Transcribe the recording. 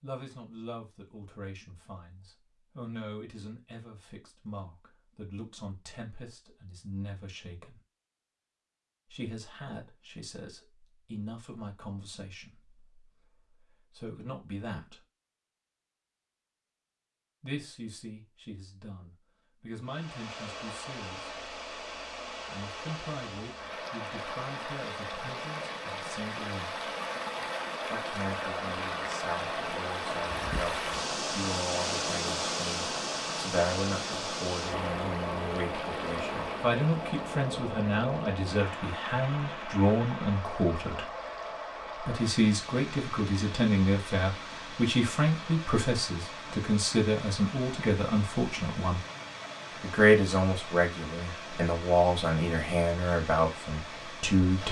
Love is not love that alteration finds. Oh no, it is an ever-fixed mark that looks on tempest and is never shaken. She has had, she says, enough of my conversation. So it could not be that. This, you see, she has done, because my intention is too serious. And if complied with, would deprive her of the pleasures of a single life. That can't be the sound of the world, so you know all the things so that I will not afford any great corporation. If I do not keep friends with her now, I deserve to be hanged, drawn and quartered. But he sees great difficulties attending the affair, which he frankly professes to consider as an altogether unfortunate one. The grade is almost regular, and the walls on either hand are about from 2 to